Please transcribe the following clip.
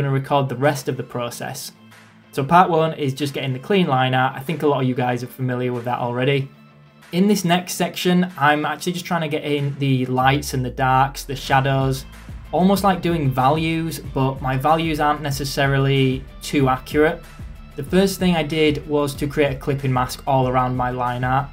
I'm going to record the rest of the process. So part 1 is just getting the clean line art. I think a lot of you guys are familiar with that already. In this next section, I'm actually just trying to get in the lights and the darks, the shadows, almost like doing values, but my values aren't necessarily too accurate. The first thing I did was to create a clipping mask all around my line art.